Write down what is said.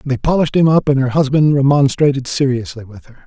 They polished him up, and her husband remonstrated seriously with her.